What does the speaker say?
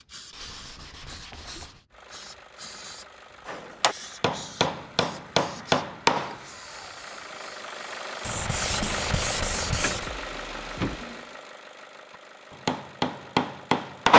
(no speech)